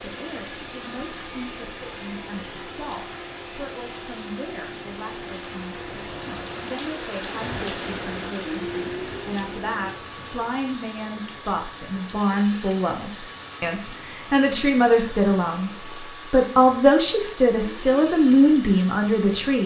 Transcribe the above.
The bear is most interested in the empty stall, for it was from there the laughter seemed to come. Then they say cattle basically turn pigs and pigs, and after that, blind man's buck in the barn below. And the tree mother stood alone. But although she stood as still as a moonbeam under the tree,